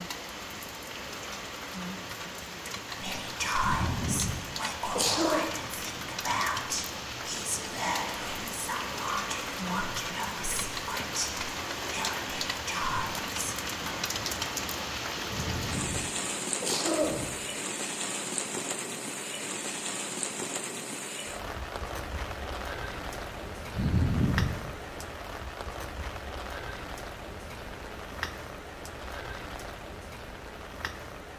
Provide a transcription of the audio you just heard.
Many times when all I can think about is murdering someone who wants to know a secret. There are many times.